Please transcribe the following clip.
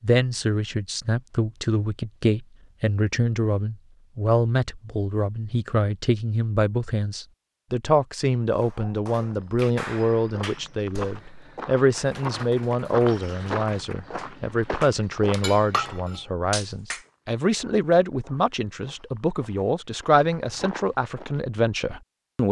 Then Sir Richard snapped to the wicket gate and returned to Robin. "Well met, bold Robin," he cried, taking him by both hands. The talk seemed to open to one the brilliant world in which they lived. Every sentence made one older and wiser. Every pleasantry enlarged one's horizons. "I have recently read with much interest a book of yours describing a Central African adventure.